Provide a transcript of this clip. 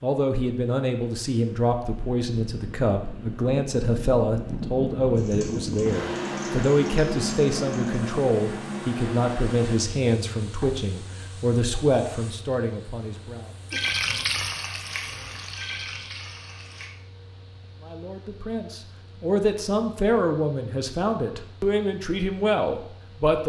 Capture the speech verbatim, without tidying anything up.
Although he had been unable to see him drop the poison into the cup, a glance at Hafela told Owen that it was there. For though he kept his face under control, he could not prevent his hands from twitching, or the sweat from starting upon his brow. My lord the prince, or that some fairer woman has found it. Do him and treat him well, but